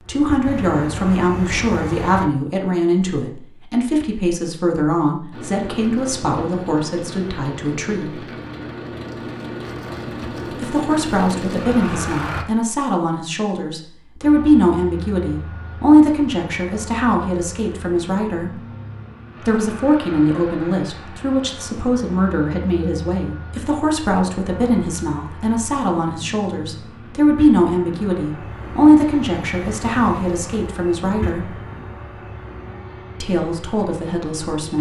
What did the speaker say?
200 yards from the embouchure of the avenue, it ran into it, and 50 paces further on, Zed came to a spot where the horse had stood tied to a tree. If the horse browsed with a bit in his mouth and a saddle on his shoulders, there would be no ambiguity, only the conjecture as to how he had escaped from his rider. There was a forking in the open list through which the supposed murderer had made his way. If the horse browsed with a bit in his mouth and a saddle on his shoulders, there would be no ambiguity, only the conjecture as to how he had escaped from his rider. Tales told of the Headless Horseman